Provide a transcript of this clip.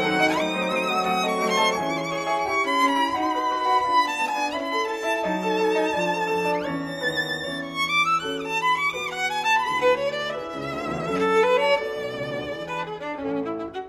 (no speech)